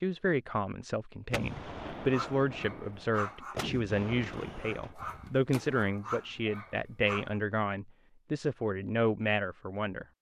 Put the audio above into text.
She was very calm and self-contained, but his lordship observed that she was unusually pale, though considering what she had that day undergone, this afforded no matter for wonder.